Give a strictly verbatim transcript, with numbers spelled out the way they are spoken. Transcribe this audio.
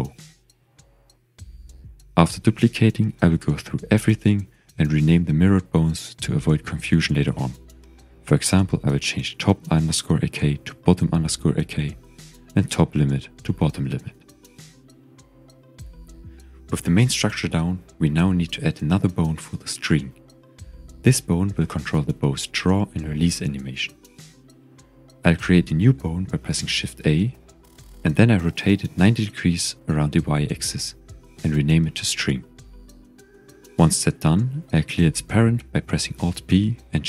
After duplicating, I will go through everything and rename the mirrored bones to avoid confusion later on. For example, I will change top underscore A K to bottom underscore A K and top limit to bottom limit. With the main structure down, we now need to add another bone for the string. This bone will control the bow's draw and release animation. I'll create a new bone by pressing Shift A, and then I rotate it ninety degrees around the Y-axis and rename it to string. Once that's done, I'll clear its parent by pressing Alt P and